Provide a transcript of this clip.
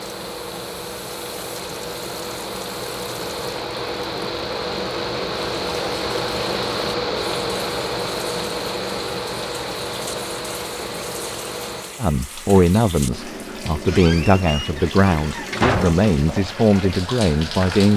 Or in ovens, after being dug out of the ground. What remains is formed into grains by being